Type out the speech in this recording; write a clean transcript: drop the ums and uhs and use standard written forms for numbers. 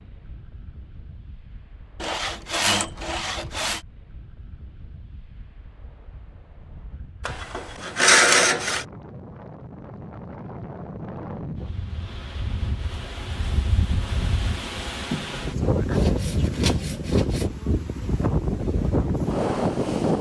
(no speech)